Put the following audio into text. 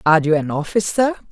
Are you an officer?